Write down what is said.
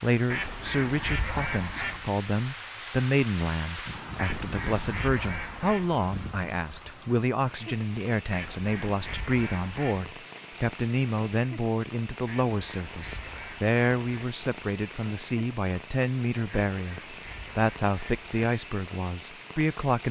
Later, Sir Richard Hawkins called them the Maidenland, after the Blessed Virgin. "How long," I asked, "will the oxygen in the air tanks enable us to breathe on board?" Captain Nemo then bored into the lower surface. There we were separated from the sea by a 10-meter barrier. That's how thick the iceberg was. 3 o'clock in